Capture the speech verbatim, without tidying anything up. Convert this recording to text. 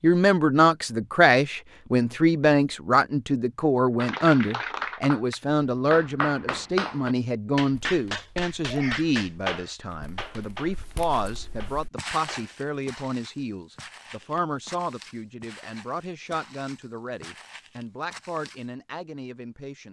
You remember Knox the crash when three banks rotten to the core went under, and it was found a large amount of state money had gone too. Chances indeed by this time, for the brief pause had brought the posse fairly upon his heels. The farmer saw the fugitive and brought his shotgun to the ready, and Black Bart, in an agony of impatience,